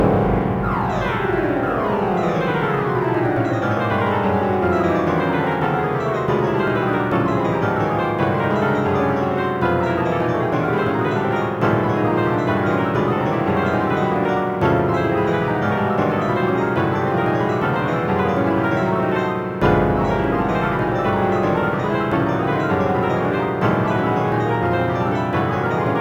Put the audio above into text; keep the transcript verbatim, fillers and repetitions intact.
(no speech)